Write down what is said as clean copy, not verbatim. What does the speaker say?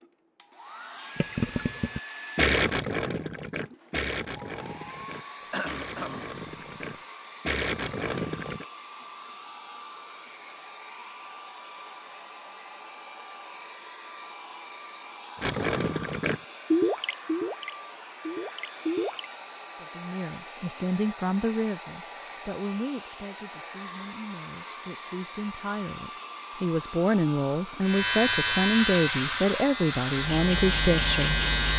Ascending from the river, but when we expected to see him emerge, it ceased entirely. He was born in Lowell and was such a cunning baby that everybody wanted his picture.